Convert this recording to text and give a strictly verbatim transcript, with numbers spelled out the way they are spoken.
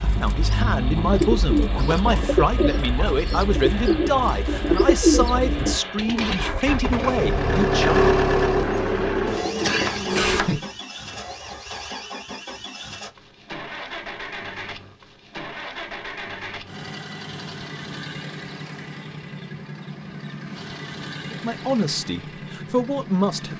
found his hand in my bosom, and when my fright let me know it, I was ready to die, and I sighed and screamed and fainted away in the jungle. My honesty, for what must have